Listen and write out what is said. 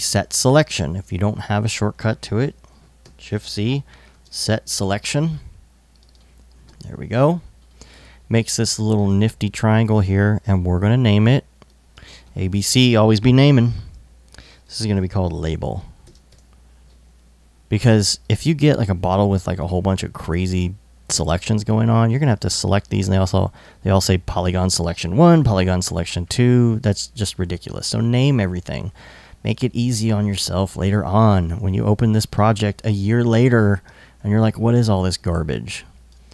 set selection. If you don't have a shortcut to it, Shift-Z, set selection. There we go. Makes this little nifty triangle here, and we're going to name it ABC. Always be naming. This is going to be called label. Because if you get like a bottle with like a whole bunch of crazy selections going on, you're going to have to select these, and they all say polygon selection 1, polygon selection 2. That's just ridiculous. So name everything. Make it easy on yourself later on when you open this project a year later and you're like, what is all this garbage?